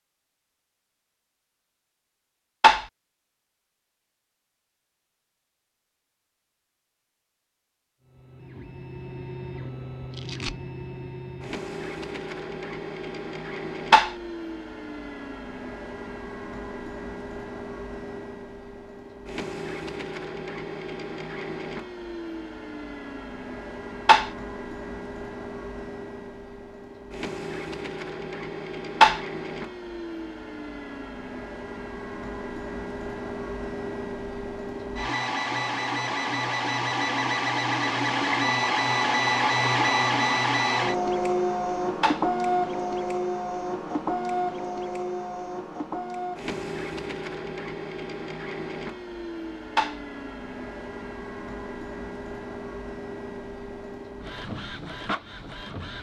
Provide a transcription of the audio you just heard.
(no speech)